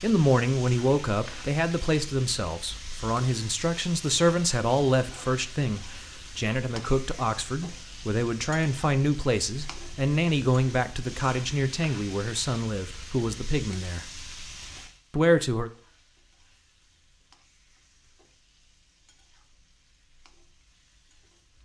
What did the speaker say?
In the morning, when he woke up, they had the place to themselves, for on his instructions the servants had all left first thing, Janet and the cook to Oxford, where they would try and find new places, and Nanny going back to the cottage near Tangley where her son lived, who was the pigman there. Swear to her.